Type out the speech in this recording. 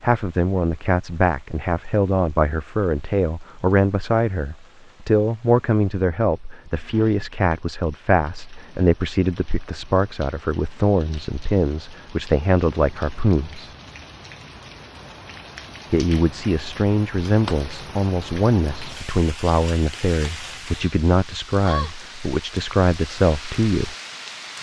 Half of them were on the cat's back and half held on by her fur and tail or ran beside her, till, more coming to their help, the furious cat was held fast, and they proceeded to pick the sparks out of her with thorns and pins, which they handled like harpoons. Yet you would see a strange resemblance, almost oneness, between the flower and the fairy, which you could not describe, but which described itself to you.